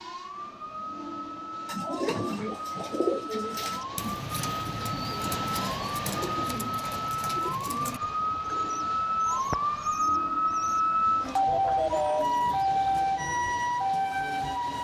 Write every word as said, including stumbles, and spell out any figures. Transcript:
(no speech)